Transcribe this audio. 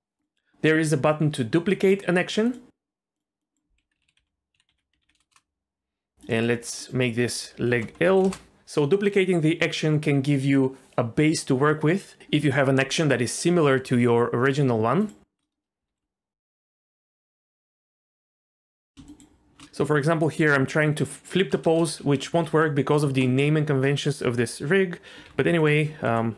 There is a button to duplicate an action. And let's make this leg L. So duplicating the action can give you a base to work with if you have an action that is similar to your original one. So for example, here I'm trying to flip the pose, which won't work because of the naming conventions of this rig. But anyway,